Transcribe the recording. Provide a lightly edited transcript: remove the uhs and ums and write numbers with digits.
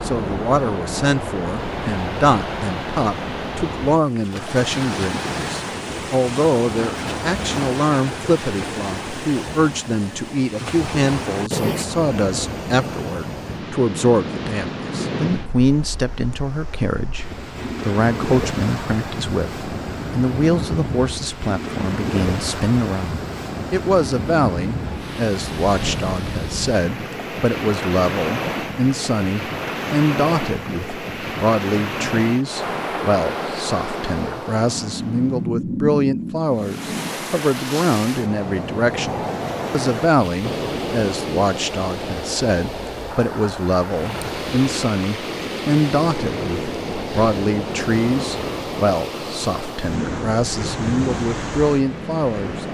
So the water was sent for, and Dot and Pup took long and refreshing drinks, although their action-alarmed Flippity-Flop, who urged them to eat a few handfuls of sawdust afterward to absorb the dampness. When the Queen stepped into her carriage, the rag coachman cracked his whip, and the wheels of the horse's platform began spinning around. It was a valley, as the watchdog had said, but it was level and sunny and dotted with broad-leaved trees, while soft tender grasses mingled with brilliant flowers covered the ground in every direction. It was a valley, as the watchdog had said, but it was level and sunny and dotted with broad-leaved trees, while soft tender grasses mingled with brilliant flowers